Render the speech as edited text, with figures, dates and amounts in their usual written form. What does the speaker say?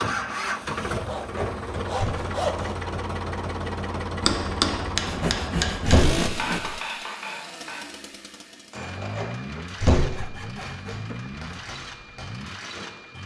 (no speech)